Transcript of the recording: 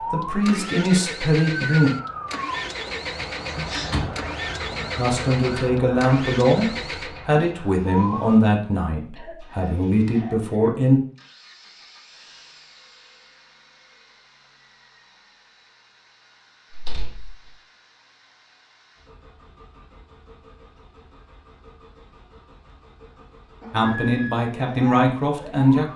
The priest in his peregrine custom to take a lamp along had it with him on that night, having lit it before in accompanied by Captain Rycroft and Jack